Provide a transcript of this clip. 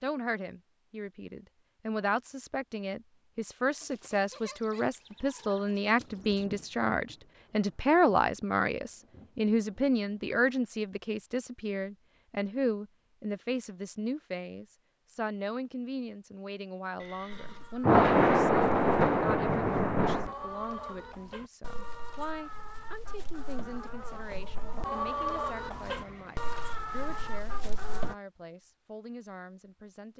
"Don't hurt him," he repeated, and without suspecting it, his first success was to arrest the pistol in the act of being discharged, and to paralyze Marius, in whose opinion the urgency of the case disappeared, and who, in the face of this new phase, saw no inconvenience in waiting a while longer. One might almost say that not everyone who wishes to belong to it can do so. "Why, I'm taking things into consideration, and making a sacrifice on my part." He drew a chair close to the fireplace, folding his arms and presenting